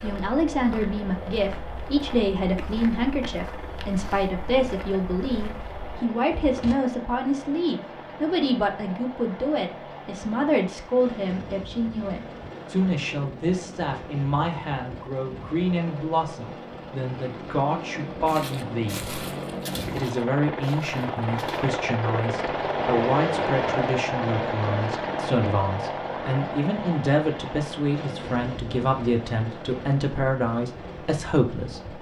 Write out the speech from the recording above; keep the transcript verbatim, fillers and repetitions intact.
Yung Alexander B. McGiff each day had a clean handkerchief. In spite of this, if you'll believe, he wiped his nose upon his sleeve. Nobody but a goop would do it. His mother'd scold him if she knew it. Sooner shall this staff in my hand grow green and blossom than that God should pardon thee. It is a very ancient myth Christianized, a widespread tradition localized, so advanced, and even endeavored to persuade his friend to give up the attempt to enter paradise as hopeless.